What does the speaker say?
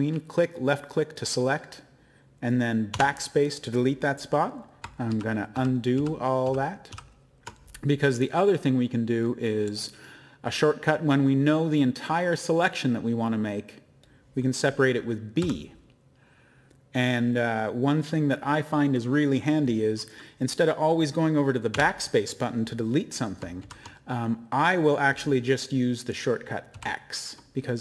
click, left click to select, and then backspace to delete that spot. I'm going to undo all that, because the other thing we can do is a shortcut when we know the entire selection that we want to make, we can separate it with B. And one thing that I find is really handy is, instead of always going over to the backspace button to delete something, I will actually just use the shortcut X, because